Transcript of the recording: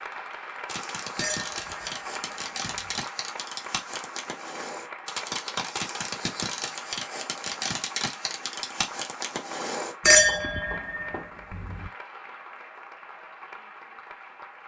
(no speech)